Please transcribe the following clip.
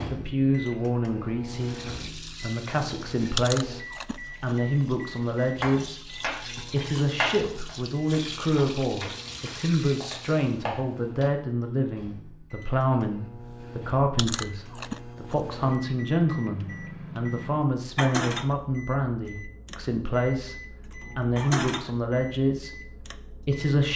The pews are worn and greasy, and the cassocks in place, and the hymn books on the ledges. It is a ship with all its crew aboard. The timbers strain to hold the dead and the living, the ploughmen, the carpenters, the fox-hunting gentlemen, and the farmers smelling of mud and brandy. Books in place, and the hymn books on the ledges. It is a